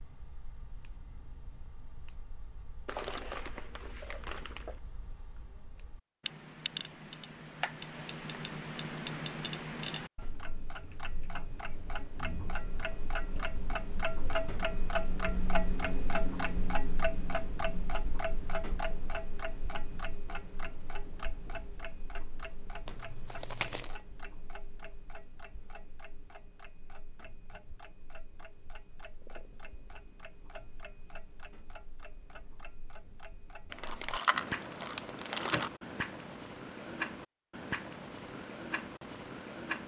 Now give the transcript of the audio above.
(no speech)